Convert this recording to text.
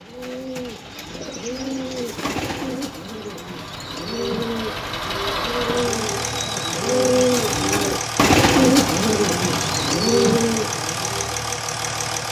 (no speech)